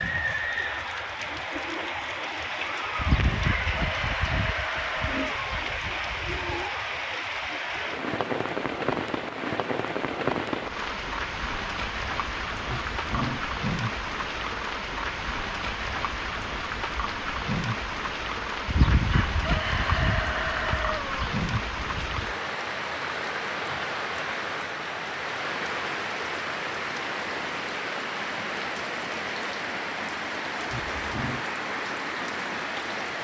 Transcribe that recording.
(no speech)